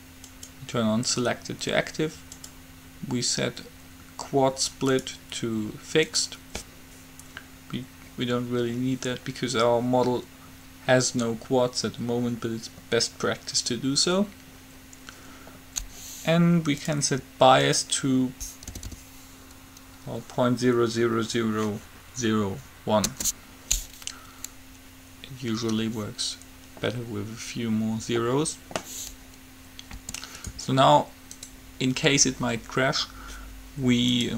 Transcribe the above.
turn on selected to active. We set quad split to fixed. We don't really need that because our model has no quads at the moment, but it's best practice to do so. And we can set bias to 0.00001. It usually works better with a few more zeros. So now, in case it might crash, we